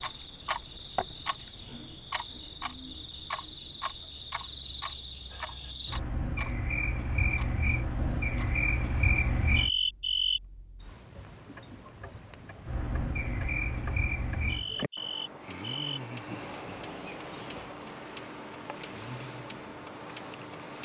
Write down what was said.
(no speech)